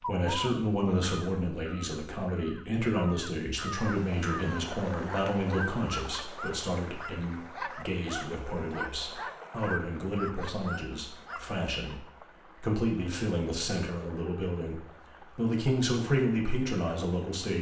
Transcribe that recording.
when a certain one of the subordinate ladies of the comedy entered on the stage, the trumpet major in his corner not only looked conscious, but started engaged with parted lips, powdered and glittered personages, fashion, completely filling the center of the little building. Though the king so frequently patronized the local stage